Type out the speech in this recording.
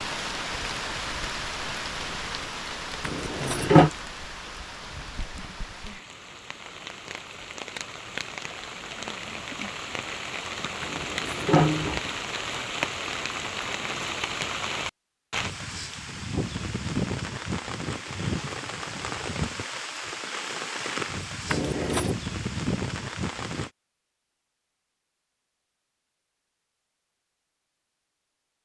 (no speech)